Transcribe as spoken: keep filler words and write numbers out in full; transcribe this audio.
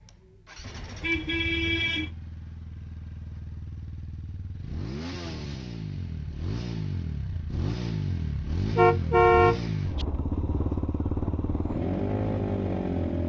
(no speech)